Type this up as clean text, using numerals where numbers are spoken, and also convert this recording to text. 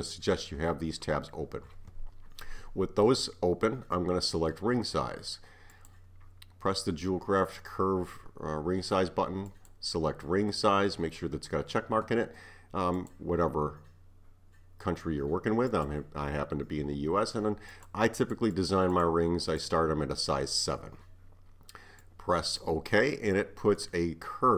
suggest you have these tabs open. With those open, I'm going to select ring size. Press the Jewelcraft curve ring size button, select ring size, make sure that's got a check mark in it. Whatever country you're working with, I happen to be in the US, and then I typically design my rings, I start them at a size 7. Press OK, and it puts a curve